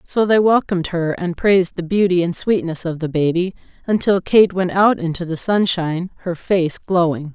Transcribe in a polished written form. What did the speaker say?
So they welcomed her and praised the beauty and sweetness of the baby until Kate went out into the sunshine, her face glowing.